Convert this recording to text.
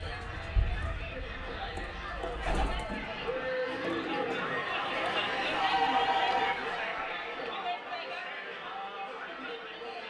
(no speech)